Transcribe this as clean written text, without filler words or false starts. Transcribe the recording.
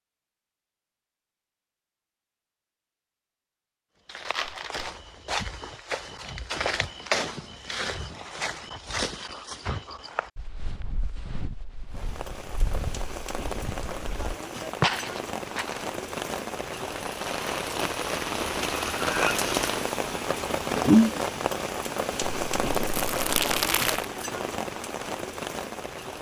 (no speech)